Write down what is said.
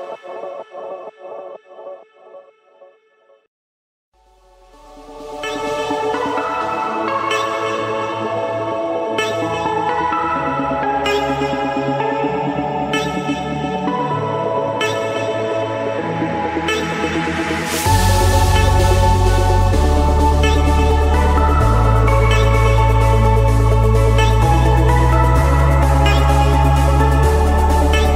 (no speech)